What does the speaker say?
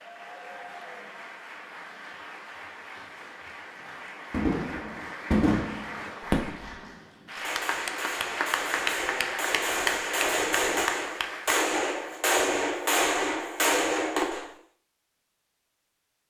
(no speech)